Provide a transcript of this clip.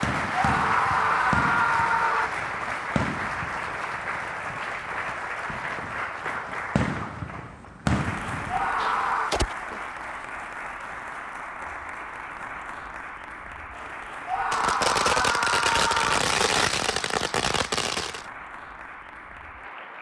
(no speech)